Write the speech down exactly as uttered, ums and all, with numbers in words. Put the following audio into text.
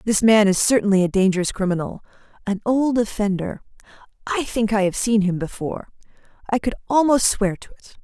This man is certainly a dangerous criminal, an old offender. I think I have seen him before. I could almost swear to it.